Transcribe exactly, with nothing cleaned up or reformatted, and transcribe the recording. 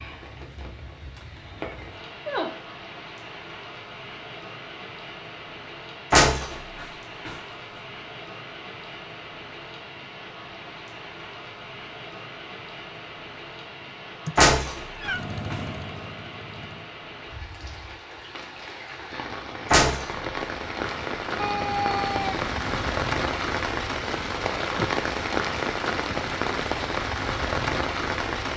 Oh.